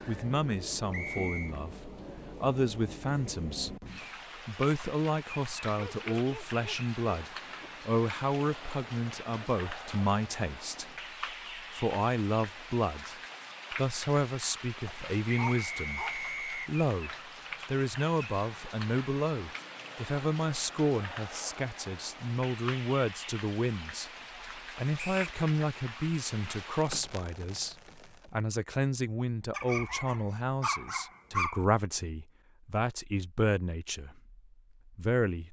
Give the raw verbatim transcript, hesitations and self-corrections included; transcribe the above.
With mummies some fall in love, others with phantoms. Both alike hostile to all flesh and blood. Oh, how repugnant are both to my taste, for I love blood. Thus however speaketh avian wisdom. Lo, there is no above and no below. If ever my scorn hath scattered mouldering words to the winds, and if I have come like a besom to cross spiders, and as a cleansing wind to old charnel houses, to gravity, that is bird nature. Verily,